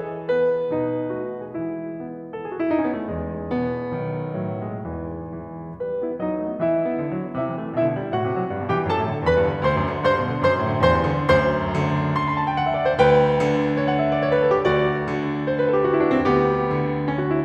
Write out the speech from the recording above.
(no speech)